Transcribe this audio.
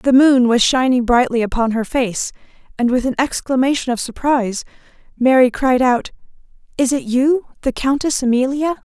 The moon was shining brightly upon her face, and with an exclamation of surprise, Mary cried out, "Is it you, the Countess Amelia?"